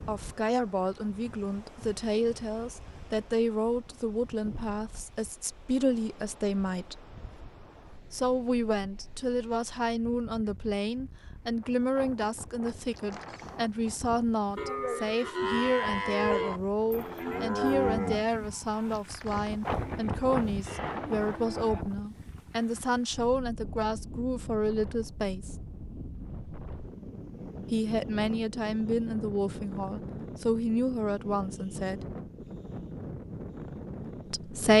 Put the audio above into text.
Of Geijerbald and Wiglund, the tale tells that they rode the woodland paths as speedily as they might. So we went, till it was high noon on the plain, and glimmering dusk in the thicket, and we saw naught, save here and there a roe, and here and there a sound of swine, and conies where it was opener, and the sun shone and the grass grew for a little space. He had many a time been in the wolfing hall, so he knew her at once and said, "Say